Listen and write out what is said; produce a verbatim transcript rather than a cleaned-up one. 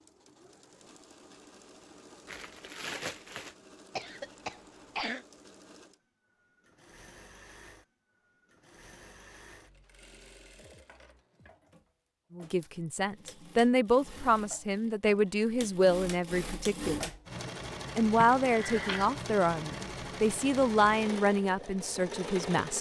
will give consent. Then they both promised him that they would do his will in every particular. And while they are taking off their armor, they see the lion running up in search of his master.